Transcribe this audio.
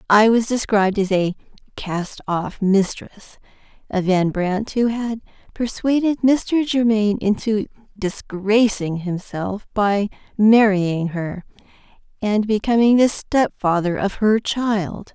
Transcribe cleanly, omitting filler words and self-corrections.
I was described as a cast-off mistress of Van Brandt, who had persuaded Mr. Germain into disgracing himself by marrying her and becoming the stepfather of her child.